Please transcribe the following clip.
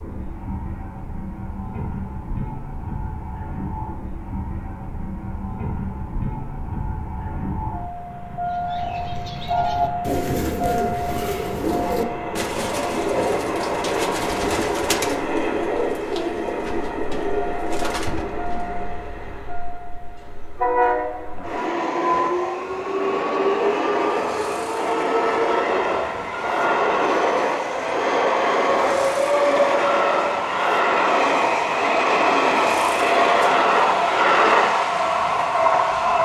(no speech)